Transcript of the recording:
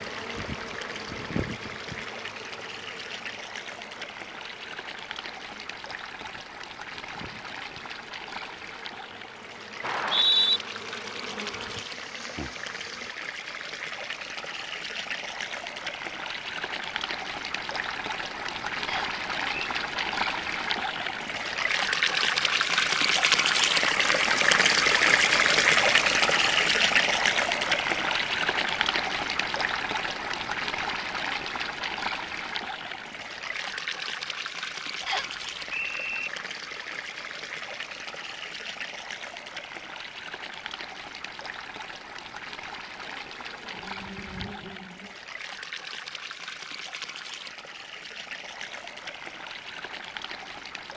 (no speech)